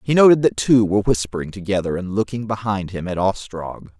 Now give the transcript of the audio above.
He noted that two were whispering together and looking behind him at Ostrog.